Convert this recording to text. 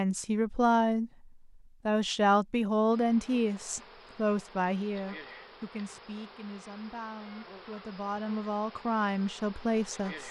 Hence he replied, Thou shalt behold Antaeus, close by here, who can speak and is unbound, who at the bottom of all crime shall place us.